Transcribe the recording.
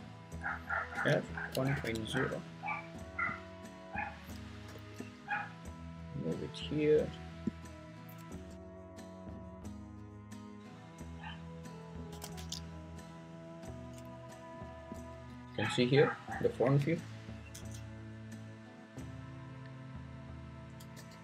f1.0. Move it here. You can see here the front view.